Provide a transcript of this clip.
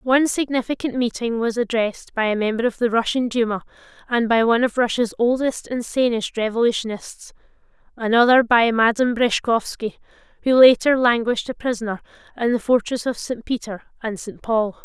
One significant meeting was addressed by a member of the Russian Duma and by one of Russia's oldest and sanest revolutionists, another by Madame Breshkovsky, who later languished a prisoner in the fortress of St. Peter and St. Paul.